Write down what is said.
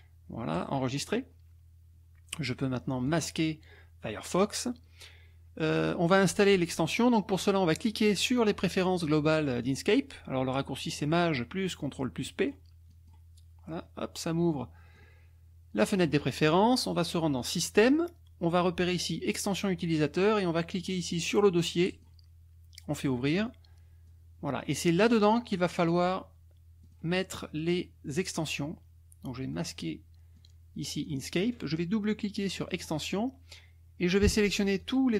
Voilà, enregistré. Je peux maintenant masquer Firefox. On va installer l'extension, donc pour cela on va cliquer sur les préférences globales d'Inkscape. Alors le raccourci c'est Maj plus CTRL plus P. Voilà, hop, ça m'ouvre la fenêtre des préférences. On va se rendre dans Système, on va repérer ici Extension utilisateur et on va cliquer ici sur le dossier. On fait ouvrir. Voilà, et c'est là-dedans qu'il va falloir mettre les extensions. Donc je vais masquer ici Inkscape, je vais double-cliquer sur Extension et je vais sélectionner tous les